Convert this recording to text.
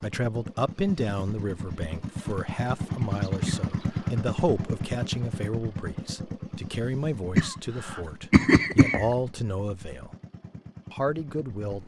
I traveled up and down the riverbank for half a mile or so in the hope of catching a favorable breeze to carry my voice to the fort, yet all to no avail. Hearty goodwill